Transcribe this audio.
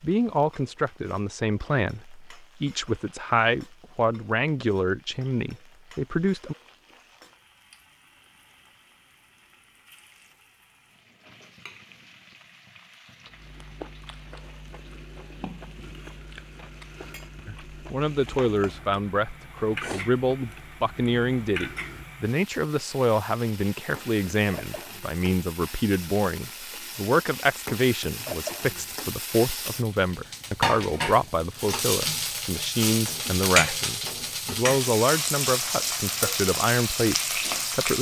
being all constructed on the same plan, each with its high quadrangular chimney. They produced One of the toilers found breath to croak a ribald, buccaneering ditty. The nature of the soil having been carefully examined by means of repeated boring, the work of excavation was fixed for the 4th of November, a cargo brought by the flotilla, the machines and the rations, as well as a large number of huts constructed of iron plates, separately